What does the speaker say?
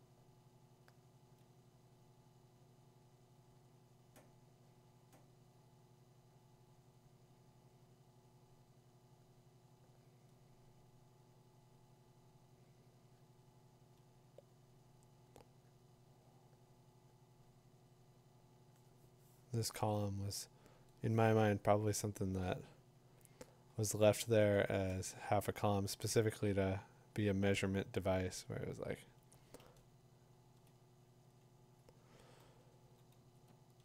This column was, in my mind, probably something that was left there as half a column specifically to be a measurement device, where it was like